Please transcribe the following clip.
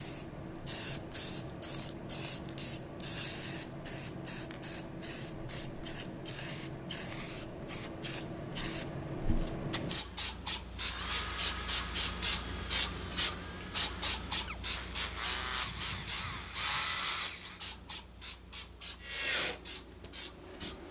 (no speech)